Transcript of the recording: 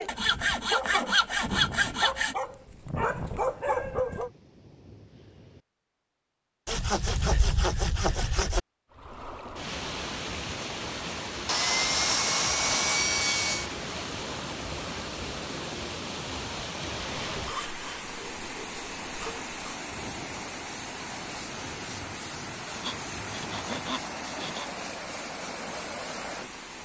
(no speech)